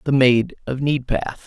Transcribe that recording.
the Maid of Needpath.